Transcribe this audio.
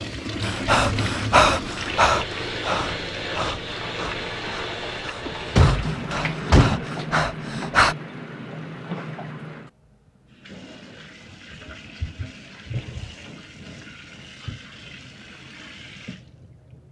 (no speech)